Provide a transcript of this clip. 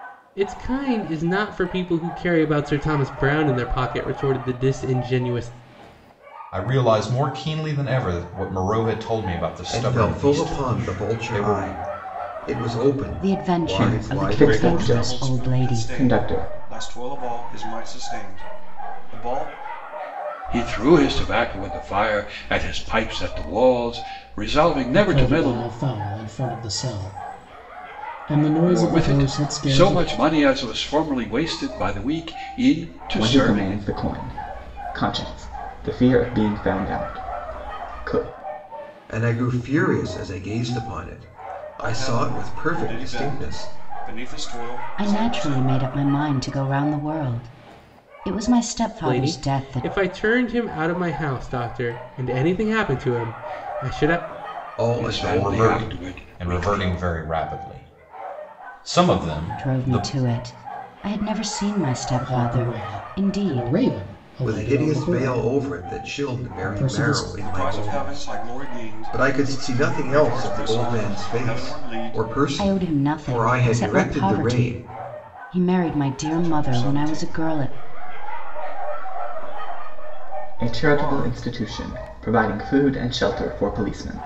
Its kind is not for people who carry about Sir Thomas Browne in their pocket, retorted the disingenuous. I realized more keenly than ever what Moreau had told me about the stubborn beast. And fell full upon the vulture eye. It was open. The adventure of the cantankerous old lady. Conductor. Last toil of all, his might sustained. The ball? He threw his tobacco in the fire, and his pipes at the walls, resolving never to meddle. The fowl in front of the cell, and the noise of the horse had scared so much money as was formerly wasted by the weak in to serve. Remains the coin, conscience, the fear of being found out. Could. And I grew furious as I gazed upon it. I saw it with perfect distinctness. Beneath his toil, I naturally made up my mind to go round the world. It was my stepfather's death that... If I turned him out of my house, Doctor, and anything happened to him, I should have... All is now reverting, and reverting very rapidly. Some of them... drove me to it. I had never seen my stepfather. Indeed. A raven. With a hideous veil over it that chilled the very marrow in my bones. But I could see nothing else of the old man's face, or person, I owed him nothing, for I had directed the rain. He married my dear mother when I was a girl at... A charitable institution, providing food and shelter for policemen.